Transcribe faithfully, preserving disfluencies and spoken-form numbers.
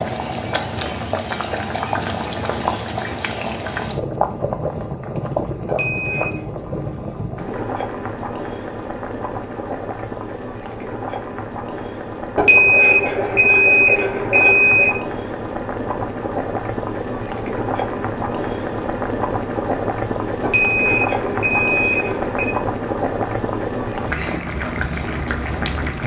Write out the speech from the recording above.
(no speech)